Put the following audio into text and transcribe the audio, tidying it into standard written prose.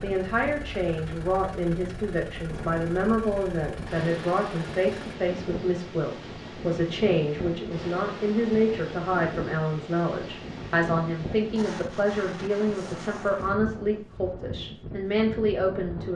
The entire change wrought in his convictions by the memorable event that had brought him face to face with Miss Gwilt was a change which it was not in his nature to hide from Allan's knowledge. Eyes on him, thinking of the pleasure of dealing with a temper honestly coltish and manfully open to